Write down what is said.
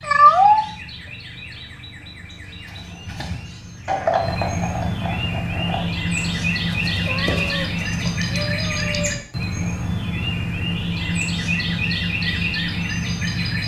(no speech)